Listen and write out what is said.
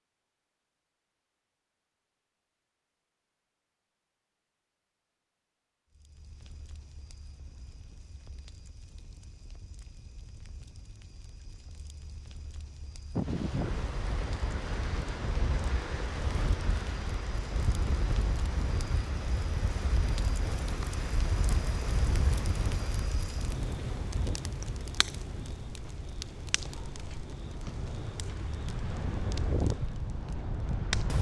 (no speech)